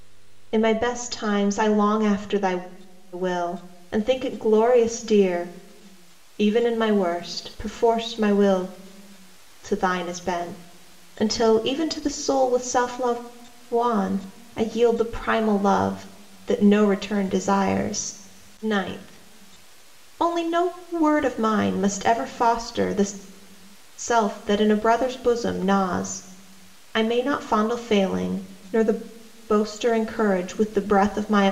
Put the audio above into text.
In my best times I long after thy will, and think it glorious dear; even in my worst, perforce my will to thine is bent, until even to the soul with self-love wan, I yield the primal love that no return desires. 9th. Only no word of mine must ever foster the self that in a brother's bosom gnaws. I may not fondle failing, nor the boaster encourage with the breath of my